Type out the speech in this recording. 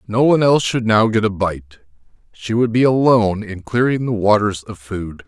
No one else should now get a bite. She would be alone in clearing the waters of food.